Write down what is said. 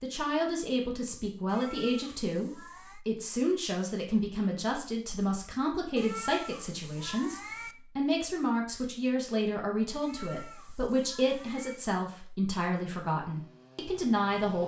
The child is able to speak well at the age of 2. It soon shows that it can become adjusted to the most complicated psychic situations and makes remarks which years later are retold to it, but which it has itself entirely forgotten. It can deny the whole